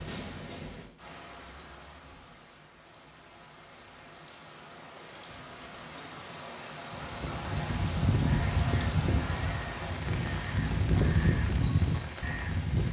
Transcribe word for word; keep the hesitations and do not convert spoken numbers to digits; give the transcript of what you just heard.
(no speech)